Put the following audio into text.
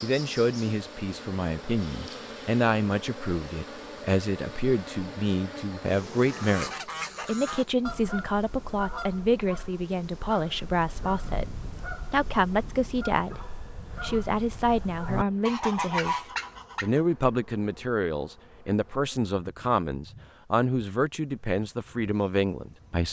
He then showed me his piece for my opinion, and I much approved it, as it appeared to me to have great merit. In the kitchen Susan caught up a cloth and vigorously began to polish a brass faucet. "Now come, let's go see Dad." She was at his side now, her arm linked into his. The new Republican materials in the persons of the Commons, on whose virtue depends the freedom of England.